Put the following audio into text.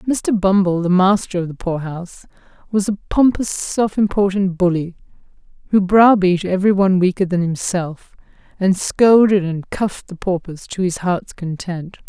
Mr. Bumble, the master of the poorhouse, was a pompous, self-important bully who browbeat everyone weaker than himself and scolded and cuffed the paupers to his heart's content.